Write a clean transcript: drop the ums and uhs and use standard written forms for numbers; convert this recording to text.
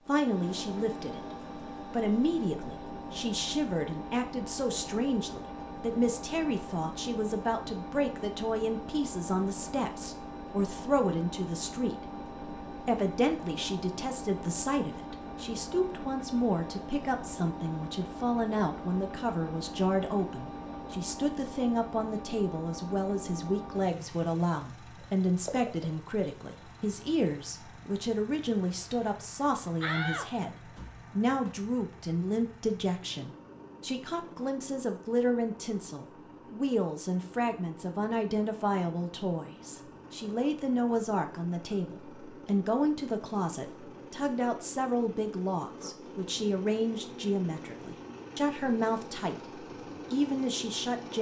Finally she lifted it, but immediately she shivered and acted so strangely that Miss Terry thought she was about to break the toy in pieces on the steps or throw it into the street. Evidently she detested the sight of it. She stooped once more to pick up something which had fallen out when the cover was jarred open. She stood the thing up on the table as well as his weak legs would allow, and inspected him critically. His ears, which had originally stood up saucily on his head, now drooped in limp dejection. She caught glimpses of glitter and tinsel, wheels and fragments of unidentifiable toys. She laid the Noah's Ark on the table, and going to the closet, tugged out several big logs, which she arranged geometrically. Shut her mouth tight, even as she shut